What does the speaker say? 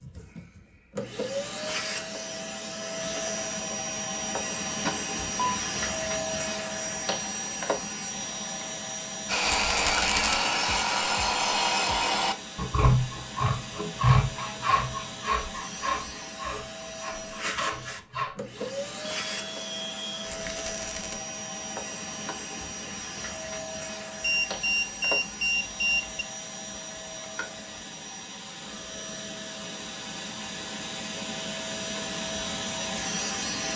(no speech)